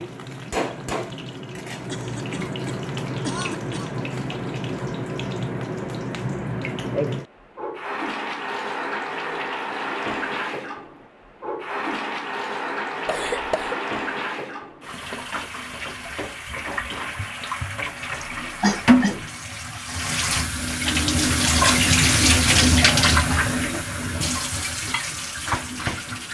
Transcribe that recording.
(no speech)